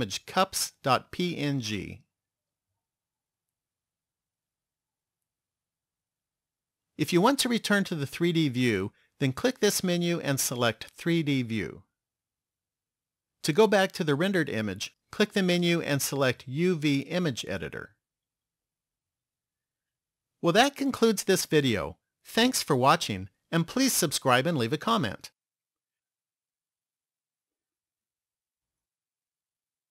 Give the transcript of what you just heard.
image cups.png. If you want to return to the 3D view, then click this menu and select 3D view. To go back to the rendered image, click the menu and select UV Image Editor. Well, that concludes this video. Thanks for watching, and please subscribe and leave a comment.